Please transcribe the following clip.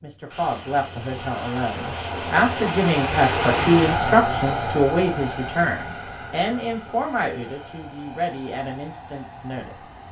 Mr. Fogg left the hotel alone, after giving Passepartout instructions to await his return, and inform Aouda to be ready at an instant's notice.